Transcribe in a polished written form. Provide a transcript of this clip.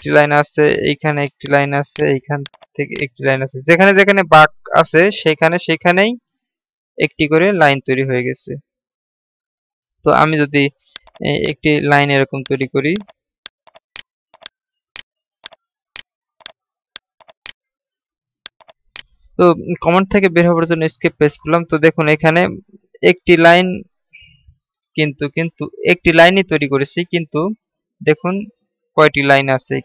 একটি লাইন আছে, এইখানে একটি লাইন আছে, এইখান থেকে একটি লাইন আছে, যেখানে যেখানে বাঁক আছে সেখানেই একটি করে লাইন তৈরি হয়ে গেছে। তো আমি যদি একটি লাইন এরকম তৈরি করি, তো কমান্ড থেকে বের হওয়ার জন্য এস্কেপ প্রেস করলাম। তো দেখুন এখানে একটি লাইন কিন্তু একটি লাইনই তৈরি করেছি, কিন্তু দেখুন কয়টি লাইন আছে।